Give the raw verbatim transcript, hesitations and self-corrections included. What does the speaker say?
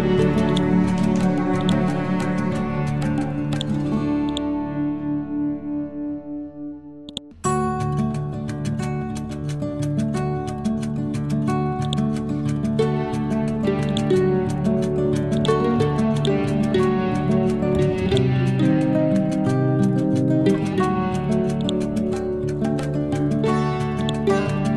(no speech)